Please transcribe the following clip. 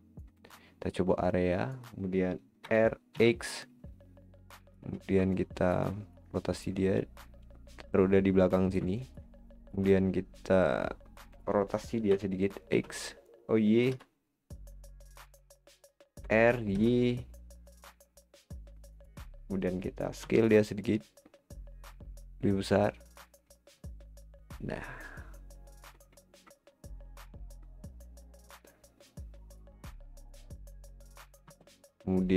Kita coba area, kemudian RX, kemudian kita rotasi dia roda di belakang sini, kemudian kita rotasi dia sedikit X, Y, R, Y, kemudian kita scale dia sedikit lebih besar. Nah, kemudian